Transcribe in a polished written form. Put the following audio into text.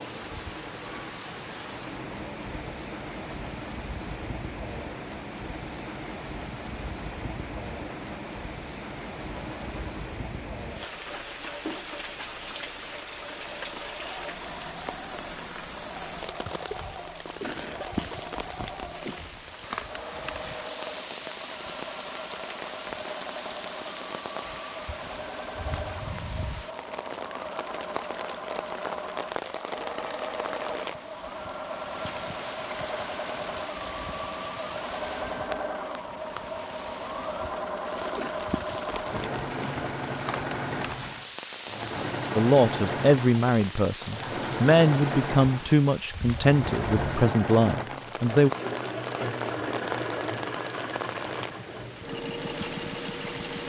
The lot of every married person. Men would become too much contented with the present life, and they